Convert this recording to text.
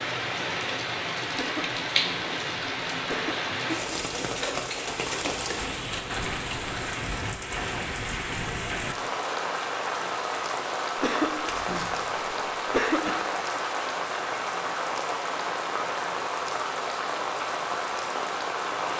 (no speech)